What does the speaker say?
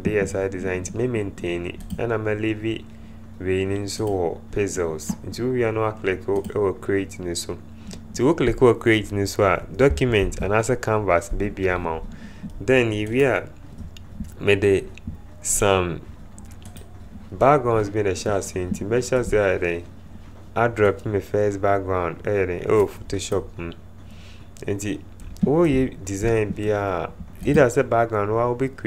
DSI designs me maintain and I'm a levy vein so puzzles. Into we are no click or creating this one. To click or creating this one document and as a canvas baby amount. Then if we are made some backgrounds being a shot scene to measure the I drop my first background Photoshop and the design be either as a background or will be